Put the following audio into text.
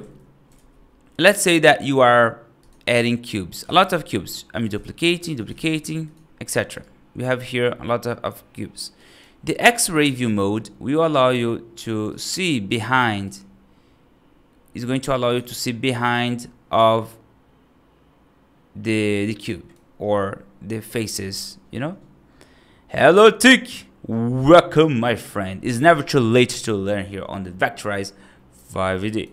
let's say that you are adding cubes, a lot of cubes. I mean, duplicating, etc. We have here a lot of cubes. The X-ray view mode will allow you to see behind. Is going to allow you to see behind of the cube or the faces, you know. Hello Tick, welcome my friend. It's never too late to learn here on the Vectorize 5D.